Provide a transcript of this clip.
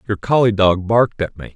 Your collie dog barked at me.